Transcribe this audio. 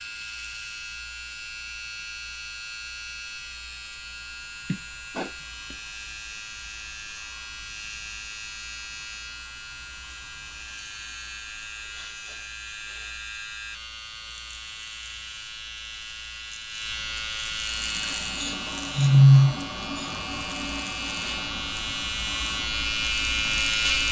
(no speech)